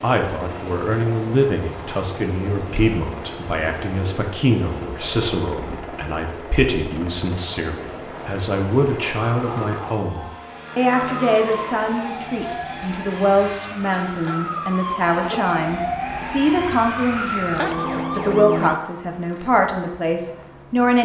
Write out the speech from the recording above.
Ivar were earning a living in Tuscany or Piedmont by acting as Facchino or Cicerone, and I pitied you sincerely, as I would a child of my own. Day after day the sun retreats into the Welsh mountains, and the tower chimes. See the conquering hero, but the Wilcoxes have no part in the place, nor in